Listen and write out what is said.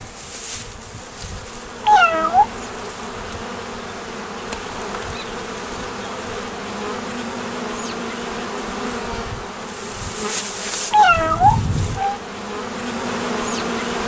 (no speech)